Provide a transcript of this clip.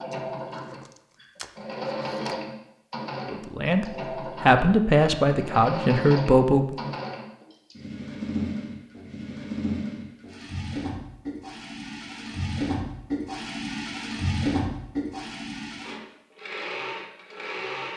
Land happened to pass by the cottage and heard Bobo.